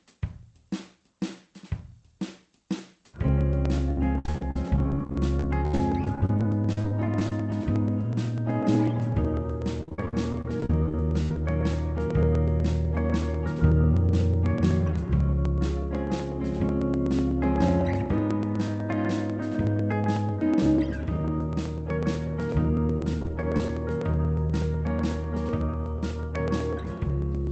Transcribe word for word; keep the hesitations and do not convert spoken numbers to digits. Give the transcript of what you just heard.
(no speech)